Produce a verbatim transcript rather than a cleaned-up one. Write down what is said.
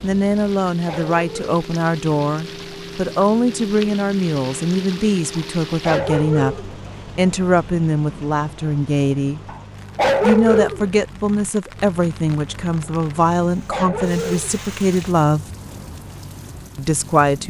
The men alone have the right to open our door, but only to bring in our mules, and even these we took without getting up, interrupting them with laughter and gaiety. You know that forgetfulness of everything which comes of a violent, confident, reciprocated love. Disquietude